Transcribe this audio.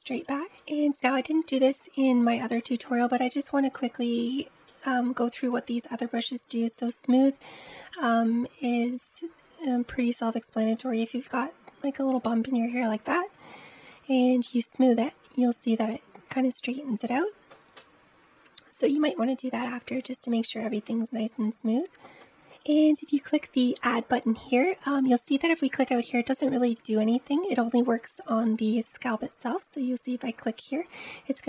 straight back. And now I didn't do this in my other tutorial, but I just want to quickly go through what these other brushes do. So smooth is pretty self-explanatory. If you've got like a little bump in your hair like that and you smooth it, you'll see that it kind of straightens it out. So you might want to do that after, just to make sure everything's nice and smooth. And if you click the add button here, you'll see that if we click out here, it doesn't really do anything. It only works on the scalp itself. So you'll see if I click here, it's going